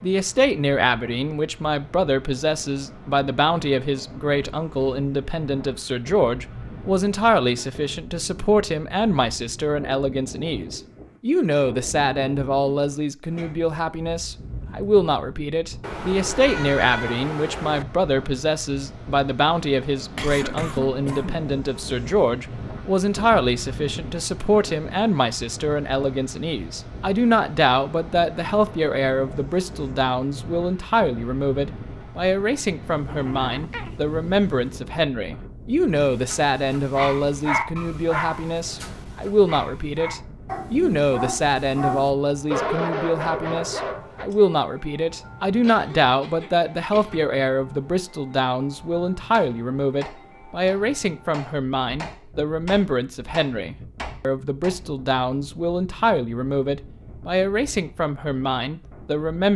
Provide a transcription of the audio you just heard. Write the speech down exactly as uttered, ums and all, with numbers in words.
The estate near Aberdeen, which my brother possesses by the bounty of his great-uncle independent of Sir George, was entirely sufficient to support him and my sister in elegance and ease. You know the sad end of all Leslie's connubial happiness. I will not repeat it. The estate near Aberdeen, which my brother possesses by the bounty of his great-uncle independent of Sir George, was entirely sufficient to support him and my sister in elegance and ease. I do not doubt but that the healthier air of the Bristol Downs will entirely remove it, by erasing from her mind the remembrance of Henry. You know the sad end of all Leslie's connubial happiness. I will not repeat it. You know the sad end of all Leslie's connubial happiness. I will not repeat it. I do not doubt but that the healthier air of the Bristol Downs will entirely remove it, by erasing from her mind the remembrance of Henry. Of the Bristol Downs will entirely remove it, by erasing from her mind the remembrance